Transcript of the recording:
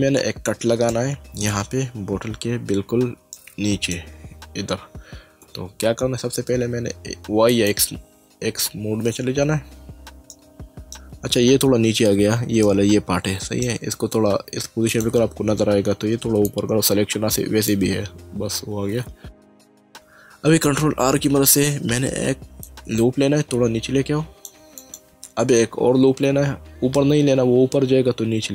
मैंने एक कट लगाना है यहाँ पे बोतल के बिल्कुल नीचे इधर। तो क्या करना है, सबसे पहले मैंने वाई या एक्स मोड में चले जाना है। अच्छा ये थोड़ा नीचे आ गया, ये वाला ये पार्ट है, सही है। इसको थोड़ा इस पोजीशन पे अगर आपको नज़र आएगा तो ये थोड़ा ऊपर करो, सिलेक्शन से वैसे भी है, बस वो आ गया। अभी कंट्रोल आर की मदद से मैंने एक लूप लेना है, थोड़ा नीचे लेके आओ। अब एक और लूप लेना है, ऊपर नहीं लेना, वो ऊपर जाएगा तो नीचे